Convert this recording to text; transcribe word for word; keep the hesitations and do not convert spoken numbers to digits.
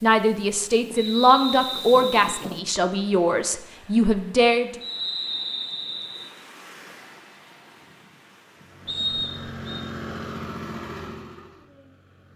Neither the estates in Languedoc or Gascony shall be yours. You have dared...